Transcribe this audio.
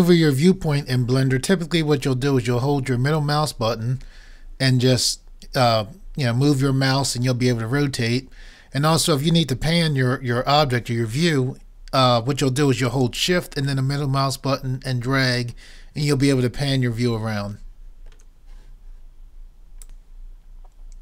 Over your viewpoint in Blender, typically what you'll do is you'll hold your middle mouse button and just move your mouse, and you'll be able to rotate. And also, if you need to pan your object or your view, what you'll do is you'll hold Shift and then the middle mouse button and drag, and you'll be able to pan your view around.